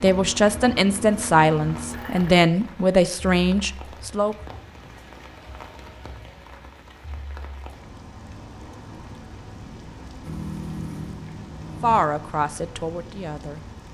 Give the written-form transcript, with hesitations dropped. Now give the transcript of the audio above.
There was just an instant silence, and then, with a strange, slow far across it toward the other.